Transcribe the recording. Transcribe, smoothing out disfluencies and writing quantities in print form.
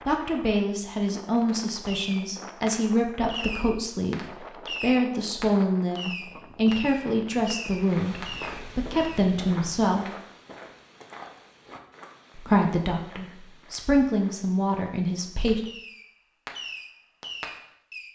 Dr. Balis had his own suspicions as he ripped up the coat sleeve, bared the swollen limb, and carefully dressed the wound, but kept them to himself. Cried the doctor, sprinkling some water in his patient's